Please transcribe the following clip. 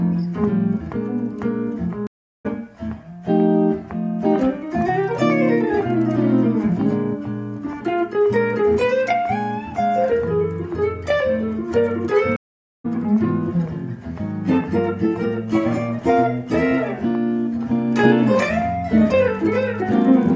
(no speech)